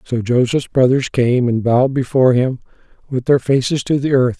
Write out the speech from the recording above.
So Joseph's brothers came and bowed before him with their faces to the earth.